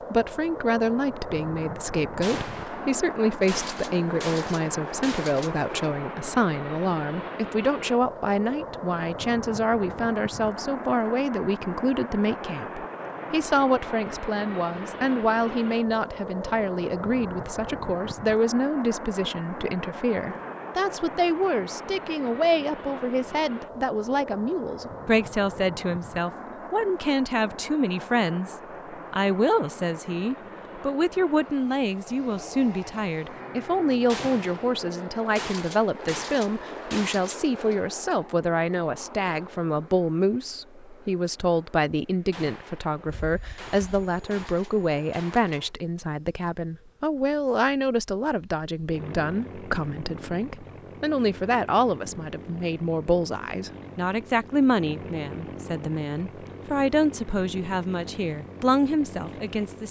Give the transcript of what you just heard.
But Frank rather liked being made the scapegoat. He certainly faced the angry old miser of Centerville without showing a sign of alarm. "If we don't show up by night, why, chances are we found ourselves so far away that we concluded to make camp." He saw what Frank's plan was, and while he may not have entirely agreed with such a course, there was no disposition to interfere. "That's what they were, sticking away up over his head that was like a mule's," Drakestail said to himself. "One can't have too many friends." "I will," says he, "but with your wooden legs you will soon be tired." "If only you'll hold your horses until I can develop this film, you shall see for yourself whether I know a stag from a bull moose," he was told by the indignant photographer as the latter broke away and vanished inside the cabin. "Oh, well, I noticed a lot of dodging being done," commented Frank. "And only for that all of us might have made more bullseyes." "Not exactly money, ma'am," said the man, "for I don't suppose you have much here," flung himself against the